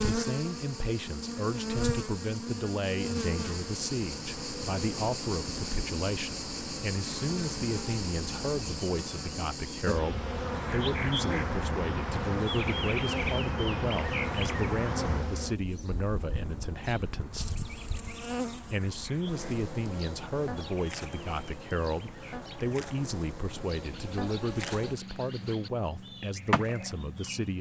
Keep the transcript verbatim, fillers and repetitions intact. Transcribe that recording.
The same impatience urged him to prevent the delay and danger of the siege, by the offer of a capitulation; and as soon as the Athenians heard the voice of the Gothic herald, they were easily persuaded to deliver the greatest part of their wealth as the ransom of the city of Minerva and its inhabitants. And as soon as the Athenians heard the voice of the Gothic herald, they were easily persuaded to deliver the greatest part of their wealth as the ransom of the city